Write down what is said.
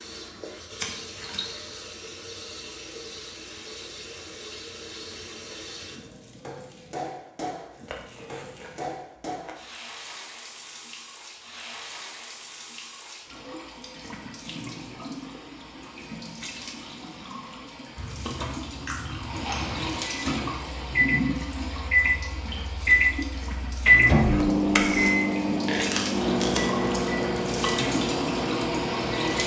(no speech)